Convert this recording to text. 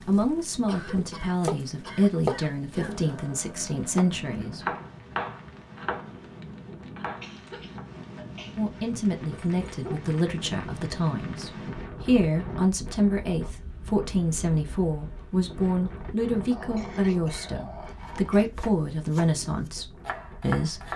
Among the small principalities of Italy during the 15th and 16th centuries, more intimately connected with the literature of the times. Here, on September 8th, 1474, was born Ludovico Ariosto, the great poet of the Renaissance,